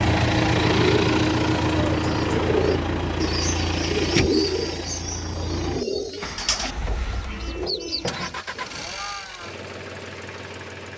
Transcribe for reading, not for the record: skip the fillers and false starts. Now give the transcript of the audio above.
(no speech)